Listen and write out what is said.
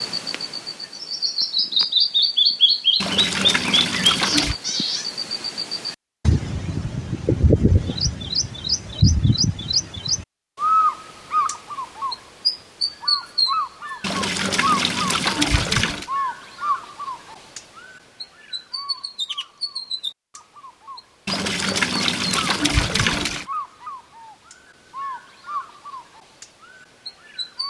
(no speech)